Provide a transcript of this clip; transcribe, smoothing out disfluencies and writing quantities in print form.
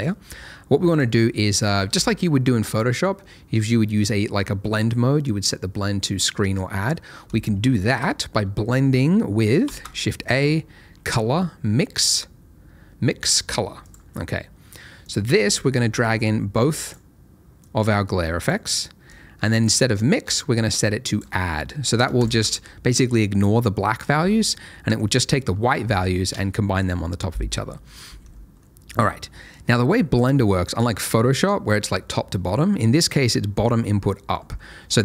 What we want to do is, just like you would do in Photoshop, if you would use like a blend mode, you would set the blend to screen or add. We can do that by blending with Shift A, color, mix color. Okay, so this we're going to drag in both of our glare effects. And then instead of mix, we're going to set it to add. So that will just basically ignore the black values, and it will just take the white values and combine them on the top of each other. All right, now the way Blender works, unlike Photoshop where it's like top to bottom, in this case it's bottom input up. So